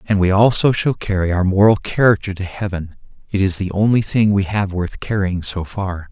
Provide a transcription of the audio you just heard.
And we also shall carry our moral character to heaven. It is the only thing we have worth carrying so far.